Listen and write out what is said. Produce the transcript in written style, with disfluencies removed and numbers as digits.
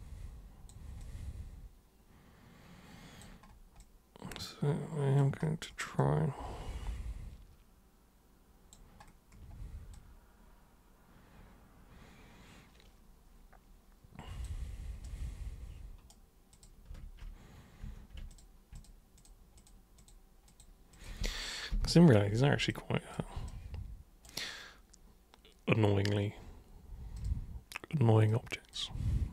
So I am going to try. Because in reality, these are actually quite annoying objects.